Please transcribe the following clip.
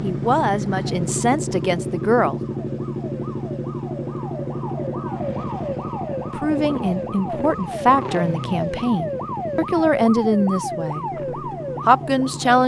He was much incensed against the girl, proving an important factor in the campaign. Circular ended in this way. Hopkins challenged